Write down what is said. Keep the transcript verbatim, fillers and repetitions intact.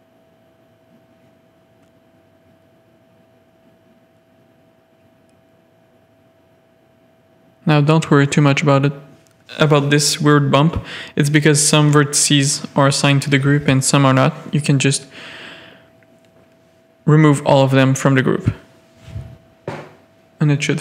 Now don't worry too much about it, about this weird bump. It's because some vertices are assigned to the group and some are not. You can just remove all of them from the group, and it should